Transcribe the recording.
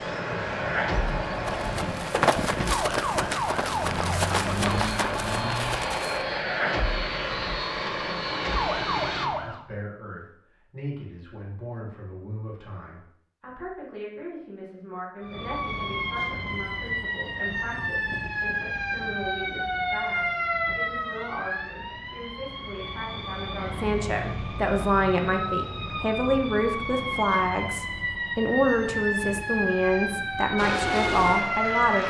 Bare earth, naked as when born from the womb of time. I perfectly agree with you, Mrs. Markham, but nothing can be perfect in my principles and practice in such criminal weakness as that. It was Will Arthur, irresistibly attracted by my dog Sancho, that was lying at my feet, heavily roofed with flags, in order to resist the winds that might strip off a lighter